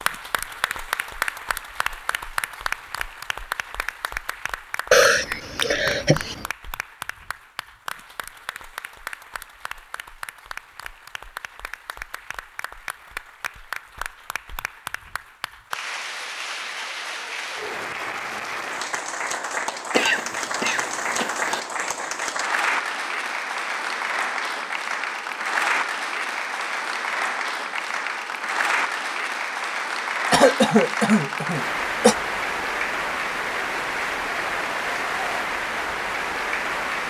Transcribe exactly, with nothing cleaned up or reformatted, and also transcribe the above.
(no speech)